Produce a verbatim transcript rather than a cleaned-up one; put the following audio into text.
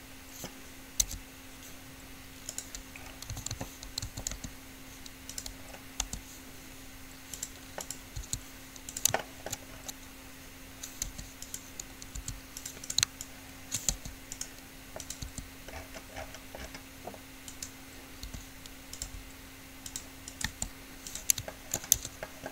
(no speech)